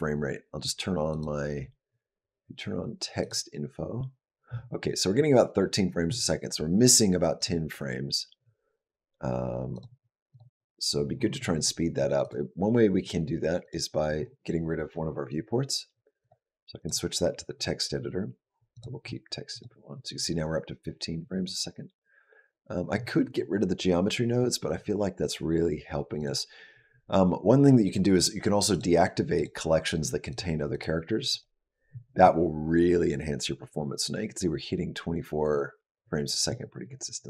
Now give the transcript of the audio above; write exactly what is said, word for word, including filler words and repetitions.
frame rate. I'll just turn on my, turn on text info. Okay, so we're getting about thirteen frames a second. So we're missing about ten frames. Um, so it'd be good to try and speed that up. One way we can do that is by getting rid of one of our viewports. So I can switch that to the text editor. We'll keep text info on. So you see now we're up to fifteen frames a second. Um, I could get rid of the geometry nodes, but I feel like that's really helping us. Um, one thing that you can do is you can also deactivate collections that contain other characters. That will really enhance your performance. So now you can see we're hitting twenty-four frames a second pretty consistently.